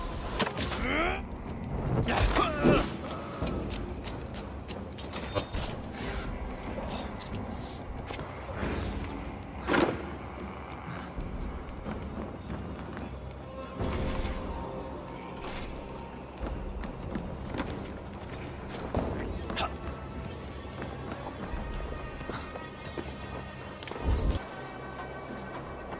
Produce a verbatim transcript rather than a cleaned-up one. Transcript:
(no speech)